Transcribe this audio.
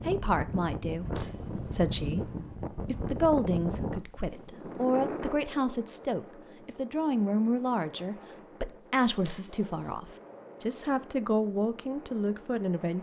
"Hay Park might do," said she, "if the Gouldings could quit it, or the great house at Stoke, if the drawing room were larger, but Ashworth is too far off." "Just have to go walking to look for an adventure?"